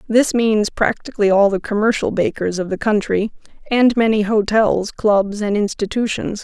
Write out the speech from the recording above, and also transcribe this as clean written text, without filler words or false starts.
This means practically all the commercial bakers of the country, and many hotels, clubs, and institutions.